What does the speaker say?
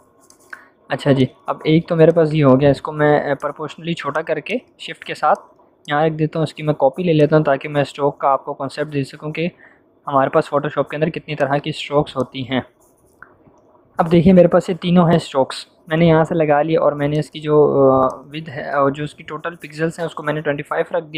अच्छा जी, अब एक तो मेरे पास ये हो गया, इसको मैं प्रोपोर्शनली छोटा करके शिफ्ट के साथ यहाँ रख देता हूँ। इसकी मैं कॉपी ले लेता हूँ ताकि मैं स्ट्रोक का आपको कॉन्सेप्ट दे सकूँ कि हमारे पास फ़ोटोशॉप के अंदर कितनी तरह की स्ट्रोक्स होती हैं। अब देखिए मेरे पास ये तीनों हैं स्ट्रोक्स, मैंने यहाँ से लगा लिया और मैंने इसकी जो विड्थ है और जो उसकी टोटल पिक्सेल्स हैं उसको मैंने 25 रख दिया।